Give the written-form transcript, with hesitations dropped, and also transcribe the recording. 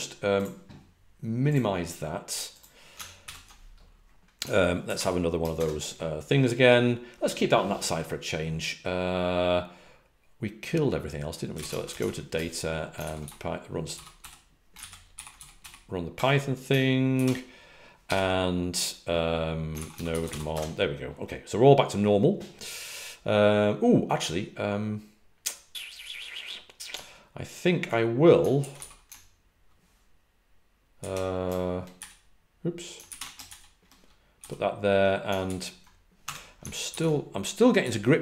minimize that. Let's have another one of those things again. Let's keep that on that side for a change. We killed everything else, didn't we? So let's go to data and run the Python thing and node mom. There we go. Okay, so we're all back to normal. Oh, actually, I think I will. Oops. Put that there, and I'm still getting to grips